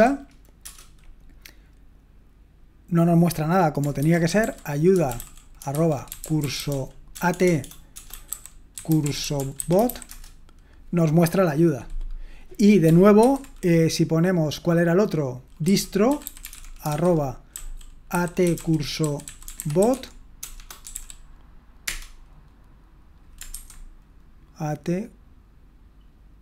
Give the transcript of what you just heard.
no nos muestra nada como tenía que ser. Ayuda @cursobot nos muestra la ayuda. Y de nuevo, si ponemos cuál era el otro, distro @atcursobot,